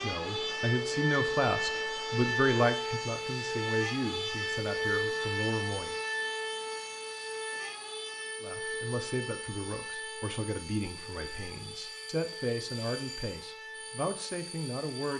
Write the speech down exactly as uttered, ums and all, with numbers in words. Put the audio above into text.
No, I have seen no flask, but very likely not in the same way as you, being sent out here from Lower Moyne. Laugh, I must save that for the rooks, or shall get a beating for my pains. Set face and ardent pace, vouchsafing not a word